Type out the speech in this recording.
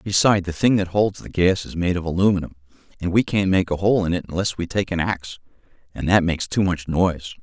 Besides, the thing that holds the gas is made of aluminum, and we can't make a hole in it unless we take an axe, and that makes too much noise.